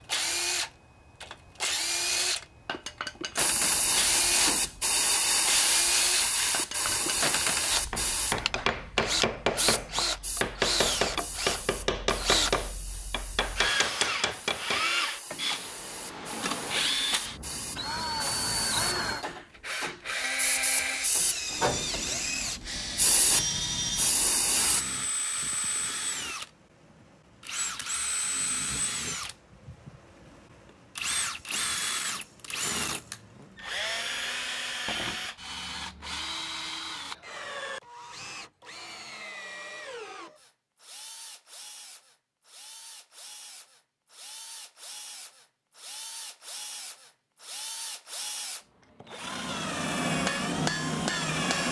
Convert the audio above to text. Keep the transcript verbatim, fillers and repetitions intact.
(no speech)